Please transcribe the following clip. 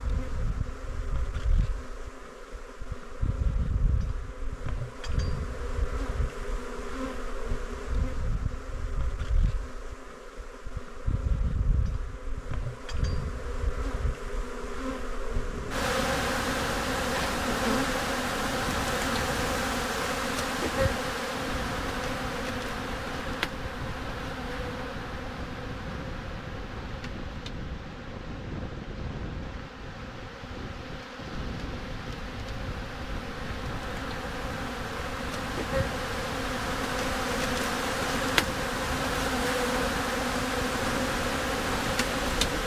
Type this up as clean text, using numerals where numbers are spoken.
(no speech)